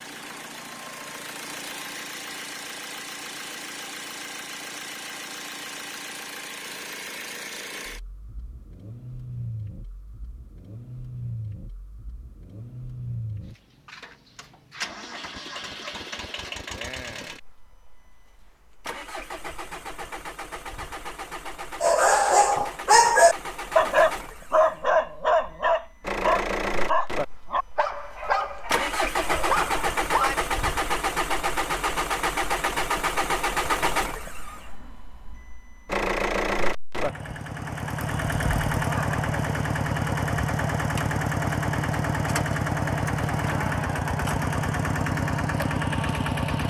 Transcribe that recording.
(no speech)